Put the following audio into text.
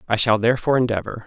I shall therefore endeavor